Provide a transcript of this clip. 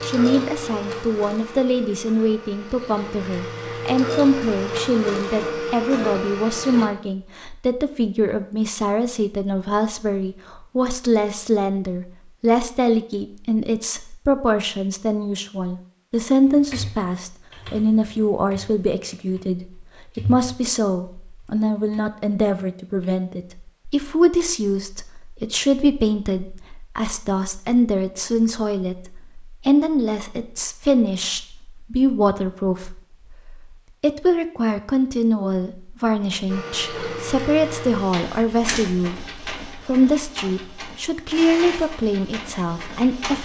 She made a sign to one of the ladies-in-waiting to come to her, and from her she learned that everybody was remarking that the figure of Miss Sarah Seyton of Halsbury was less slender, less delicate in its proportions than usual. The sentence was passed, and in a few hours will be executed. It must be so, and I will not endeavor to prevent it. If wood is used, it should be painted, as dust and dirt soon soil it, and unless it's finished, be waterproof. It will require continual varnishing, which separates the hall or vestibule from the street, should clearly proclaim itself an